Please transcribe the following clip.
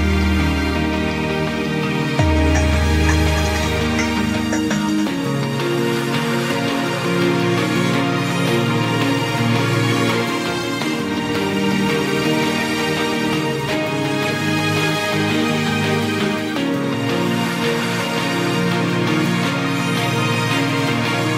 (no speech)